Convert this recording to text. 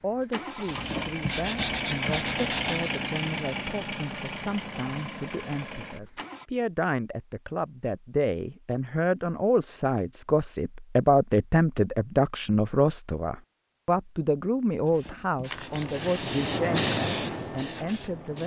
All the streets grew back and was just for the general talking for some time to be entered. Pierre dined at the club that day and heard on all sides gossip about the attempted abduction of Rostova. Up to the gloomy old house on the Vodvizhenka and entered the